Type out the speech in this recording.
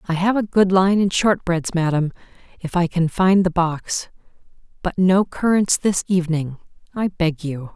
I have a good line in shortbreads, madam, if I can find the box. But no currants this evening, I beg you.